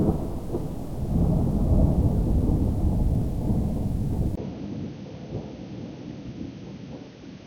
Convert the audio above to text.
(no speech)